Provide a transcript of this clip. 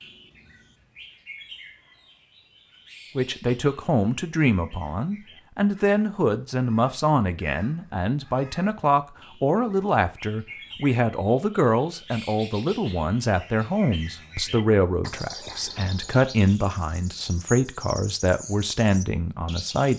which they took home to dream upon, and then hoods and muffs on again, and by 10 o'clock, or a little after, we had all the girls and all the little ones at their homes, the railroad tracks, and cut in behind some freight cars that were standing on a siding.